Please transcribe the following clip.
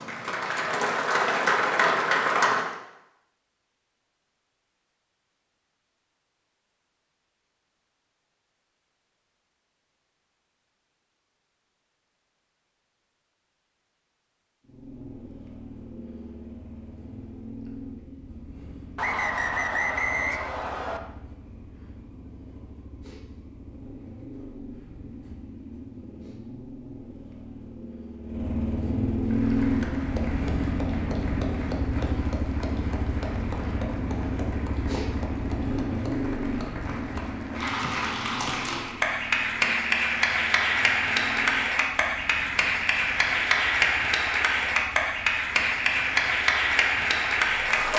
(no speech)